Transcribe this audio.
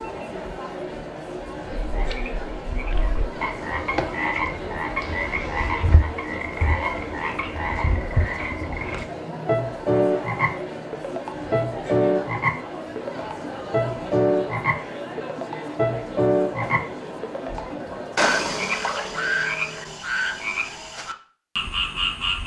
(no speech)